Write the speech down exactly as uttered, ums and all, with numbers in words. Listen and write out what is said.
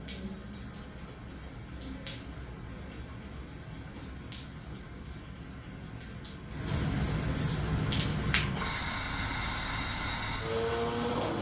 (no speech)